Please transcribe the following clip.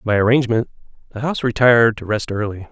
By arrangement, the house retired to rest early.